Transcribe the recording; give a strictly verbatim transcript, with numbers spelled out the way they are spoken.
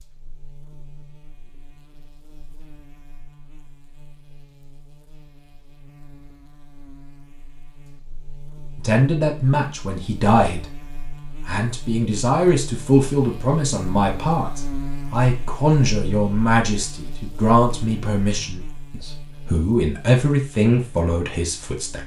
It ended that match when he died, and being desirous to fulfill the promise on my part, I conjure your majesty to grant me permission, who in everything followed his footsteps.